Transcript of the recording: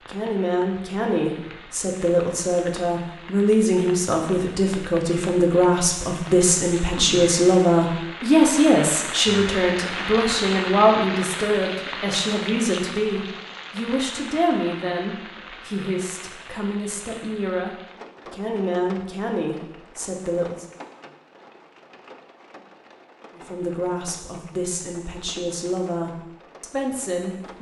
"Canny, man, canny," said the little servitor, releasing himself with difficulty from the grasp of this impetuous lover. Yes, yes, she returned, blushing and wildly disturbed, as she had reason to be. "You wish to dare me, then?" he hissed, coming a step nearer. "Canny, man, canny," said the little from the grasp of this impetuous lover. "Svensson,